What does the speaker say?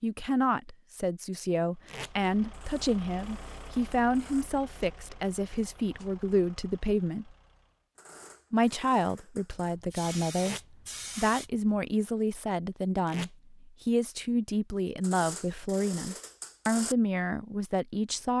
"You cannot," said Soussio, and, touching him, he found himself fixed as if his feet were glued to the pavement. "My child," replied the godmother, "that is more easily said than done. He is too deeply in love with Florina." The charm of the mirror was that each saw